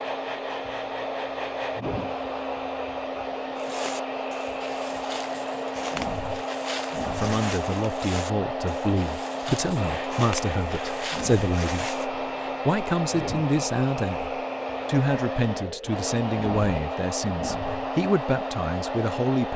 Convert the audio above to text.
From under the loftier vault of blue. "To tell me, Master Herbert," said the lady, "why comes it in this our day?" Two had repented to the sending away of their sins. He would baptize with a holy